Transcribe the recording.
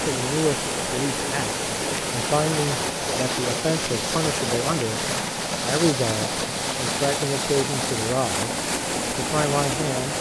St. Louis Police Act, and finding that the offense was punishable under it, I resolved, on striking occasion to the rod, with my right hand